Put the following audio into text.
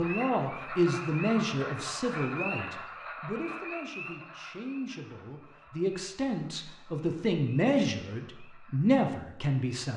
The law is the measure of civil right, but if the measure be changeable, the extent of the thing measured never can be settled.